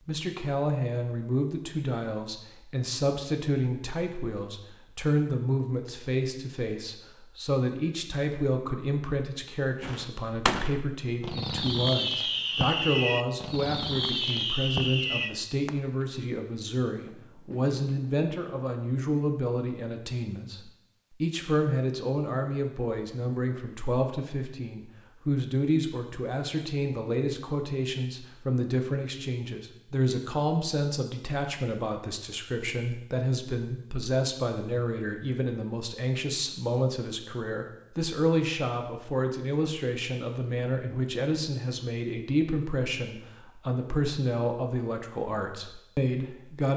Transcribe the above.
Mr. Callahan removed the two dials and substituting type wheels turned the movements face to face, so that each type wheel could imprint its characters upon a paper tape in 2 lines. Dr. Laws, who afterward became president of the State University of Missouri, was an inventor of unusual ability and attainments. Each firm had its own army of boys numbering from 12 to 15, whose duties were to ascertain the latest quotations from the different exchanges. There is a calm sense of detachment about this description that has been possessed by the narrator even in the most anxious moments of his career. This early shop affords an illustration of the manner in which Edison has made a deep impression on the personnel of the electrical arts. God